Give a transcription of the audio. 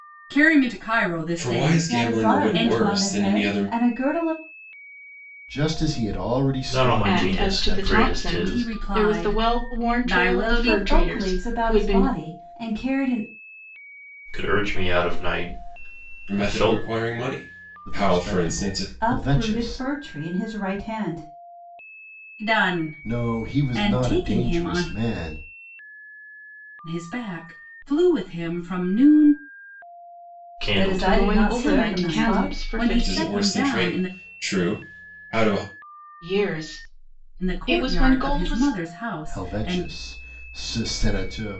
Carry me to Cairo this day. Why is gambling a bit worse than any other? And a girdle of... Just as he had already said. And as to the Thompsons, there was the well-worn trail of fur traders about his body and carried in... Could urge me out of night. A method of acquiring money. How, for instance, uprooted his fir tree in his right hand. Done. No, he was not a dangerous man. His back flew with him from noon. Candle to going overnight to Kamloops for 50 years. True. Out of years. In the courtyard of his mother's house. Helvetius, Senator.